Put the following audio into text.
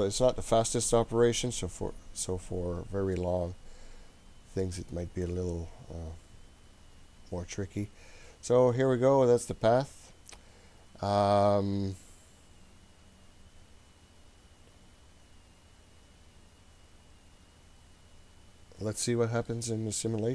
It's not the fastest operation, so for very long things it might be a little more tricky. So here we go, that's the path. Let's see what happens in the simulation.